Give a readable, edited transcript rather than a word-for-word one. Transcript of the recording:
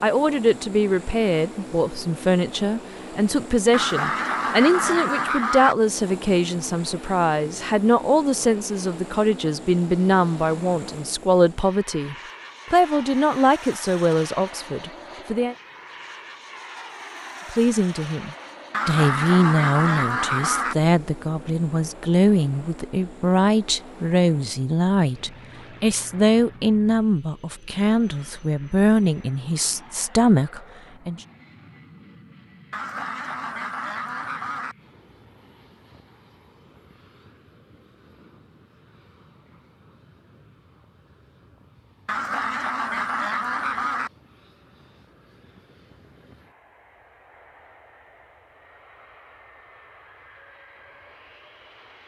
I ordered it to be repaired, bought some furniture, and took possession. An incident which would doubtless have occasioned some surprise, had not all the senses of the cottagers been benumbed by want and squalid poverty. Clerval did not like it so well as Oxford, for the pleasing to him. Davy now noticed that the goblin was glowing with a bright, rosy light, as though a number of candles were burning in his stomach, and